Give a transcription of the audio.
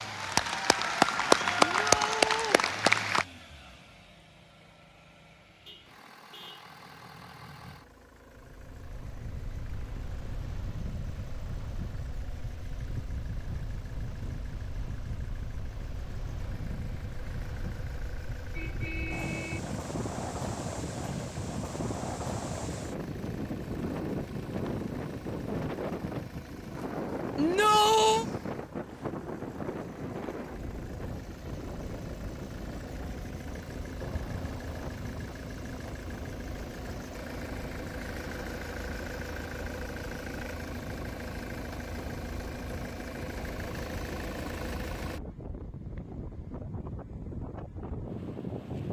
(no speech)